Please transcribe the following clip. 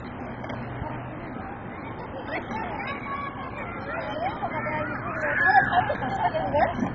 (no speech)